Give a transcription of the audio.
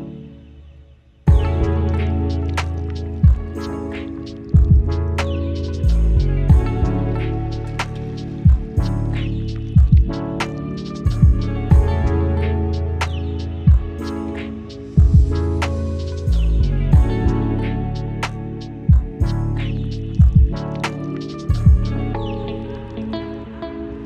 (no speech)